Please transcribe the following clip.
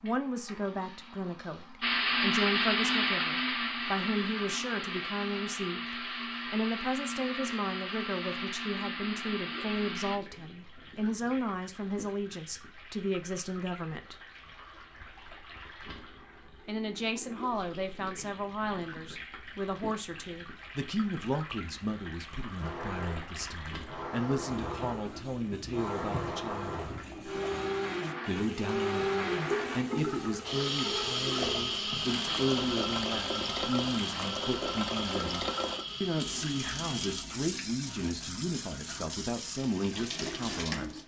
One was to go back to Glennaquoich and join Fergus MacIvor, by whom he was sure to be kindly received, and in the present state of his mind the rigour with which he had been treated fully absolved him, in his own eyes, from his allegiance to the existing government. In an adjacent hollow they found several Highlanders, with a horse or two. The King of Lochlin's mother was putting on a fire at the steed, and listened to Connell telling the tale about the child. They lay down on the ground, and if it was early at higher levels, it was earlier than that that the Queen was on foot making ready. I do not see how this great region is to unify itself without some linguistic compromise.